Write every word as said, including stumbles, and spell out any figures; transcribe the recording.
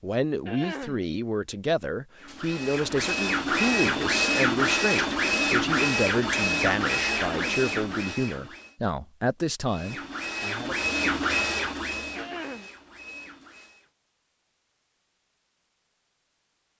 When we three were together, he noticed a certain coolness and restraint, which he endeavored to banish by cheerful good humor. Now, at this time, I had a